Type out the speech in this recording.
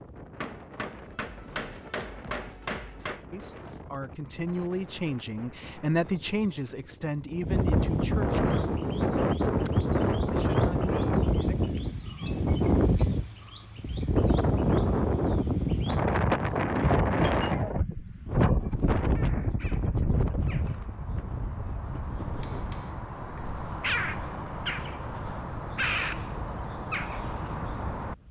Tastes are continually changing and that the changes extend even into church music. This should not be a